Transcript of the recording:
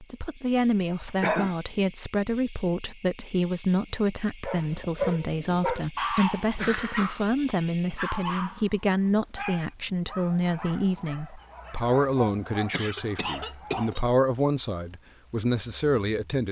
To put the enemy off their guard, he had spread a report that he was not to attack them till some days after, and the better to confirm them in this opinion, he began not the action till near the evening. Power alone could ensure safety, and the power of one side was necessarily attended